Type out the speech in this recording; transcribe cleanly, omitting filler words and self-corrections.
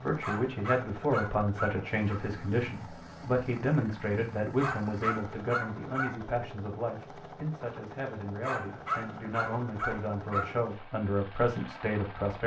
virtue which he had before upon such a change of his condition, but he demonstrated that wisdom was able to govern the uneasy passions of life, in such as have it in reality, and do not only put it on for a show under a present state of prosperity.